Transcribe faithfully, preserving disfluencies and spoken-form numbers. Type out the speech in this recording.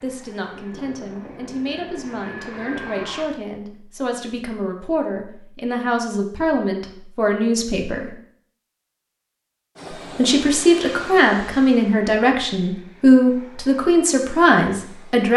This did not content him, and he made up his mind to learn to write shorthand so as to become a reporter in the Houses of Parliament for a newspaper. When she perceived a crab coming in her direction, who, to the Queen's surprise,